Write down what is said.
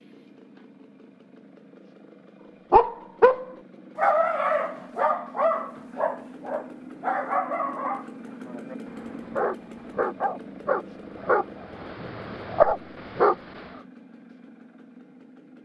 (no speech)